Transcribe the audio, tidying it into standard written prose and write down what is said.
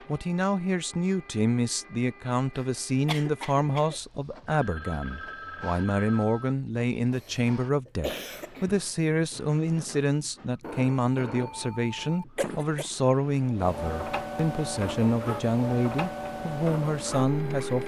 What he now hears new to him is the account of a scene in the farmhouse of Abergann, while Mary Morgan lay in the chamber of death, with a series of incidents that came under the observation of her sorrowing lover, in possession of the young lady of whom her son has often